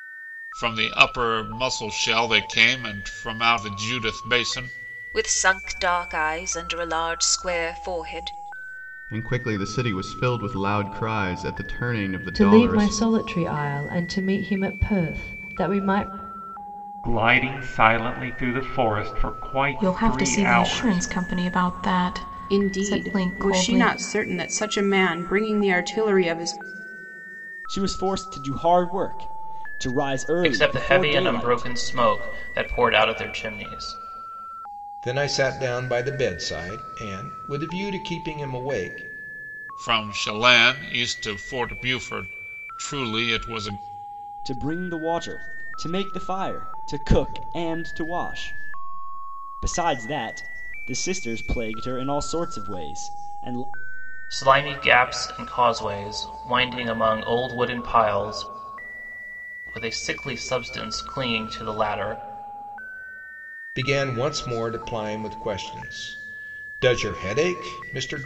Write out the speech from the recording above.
From the upper Musselshell they came, and from out the Judith Basin. With sunk dark eyes under a large square forehead. And quickly the city was filled with loud cries at the turning of the Dolorous. To leave my solitary isle and to meet him at Perth, that we might... Gliding silently through the forest for quite 3 hours. You'll have to see the insurance company about that. Indeed. Was she not certain that such a man, bringing the artillery of his... She was forced to do hard work, to rise early. Except the heavy and unbroken smoke that poured out of their chimneys. Then I sat down by the bedside, and, with a view to keeping him awake... From Chelan, east of Fort Buford, truly it was a... To bring the water, to make the fire, to cook and to wash. Besides that, the sisters plagued her in all sorts of ways, and... Slimy gaps and causeways, winding among old wooden piles, with a sickly substance clinging to the latter. Began once more to ply him with questions. Does your head ache, Mr.